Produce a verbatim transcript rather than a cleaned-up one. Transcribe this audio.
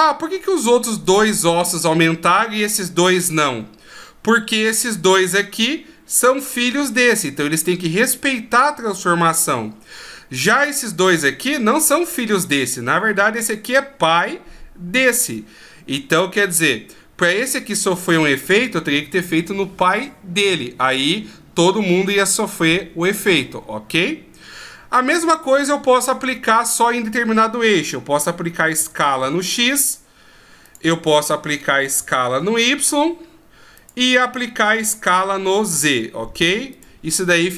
Ah, por que que os outros dois ossos aumentaram e esses dois não? Porque esses dois aqui são filhos desse, então eles têm que respeitar a transformação. Já esses dois aqui não são filhos desse, na verdade esse aqui é pai desse. Então quer dizer, para esse aqui sofrer um efeito, eu teria que ter feito no pai dele. Aí todo mundo ia sofrer o efeito, ok? A mesma coisa eu posso aplicar só em determinado eixo. Eu posso aplicar a escala no X, eu posso aplicar a escala no Y e aplicar a escala no Z, ok? Isso daí